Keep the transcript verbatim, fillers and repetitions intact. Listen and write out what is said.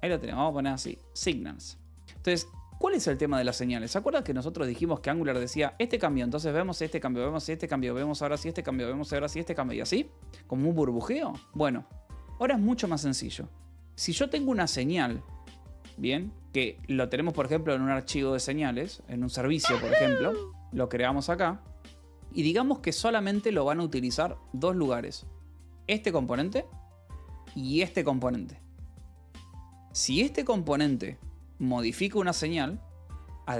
Ahí lo tenemos, vamos a poner así, signals. Entonces, ¿cuál es el tema de las señales? ¿Se acuerdan que nosotros dijimos que Angular decía este cambio, entonces vemos este cambio, vemos este cambio, vemos ahora sí este cambio, vemos ahora sí este cambio y así? ¿Como un burbujeo? Bueno, ahora es mucho más sencillo. Si yo tengo una señal, bien, que lo tenemos por ejemplo en un archivo de señales, en un servicio por ejemplo, lo creamos acá, y digamos que solamente lo van a utilizar dos lugares, este componente y este componente. Si este componente modifica una señal,